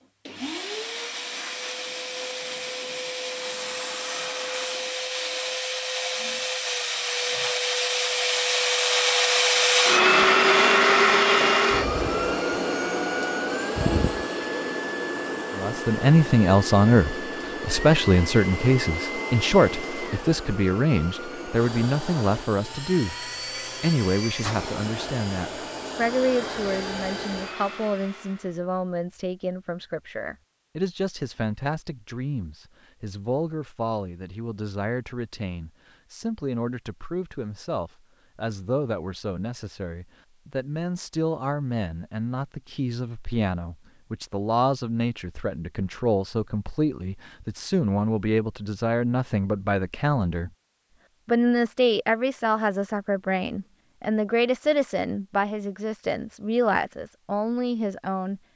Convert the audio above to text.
Less than anything else on Earth, especially in certain cases. In short, if this could be arranged, there would be nothing left for us to do. Anyway, we should have to understand that. Gregory of Tours mentions a couple of instances of omens taken from Scripture. It is just his fantastic dreams, his vulgar folly that he will desire to retain, simply in order to prove to himself, as though that were so necessary, that men still are men and not the keys of a piano, which the laws of nature threaten to control so completely that soon one will be able to desire nothing but by the calendar. But in the state, every cell has a separate brain, and the greatest citizen, by his existence, realizes only his own